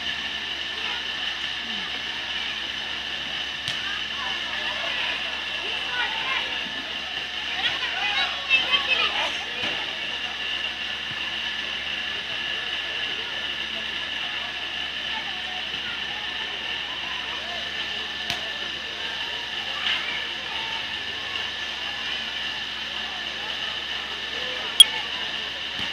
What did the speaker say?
(no speech)